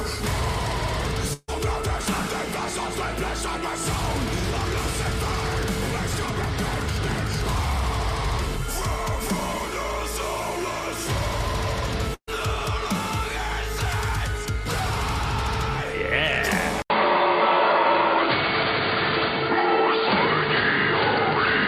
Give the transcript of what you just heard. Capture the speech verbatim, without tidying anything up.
(no speech)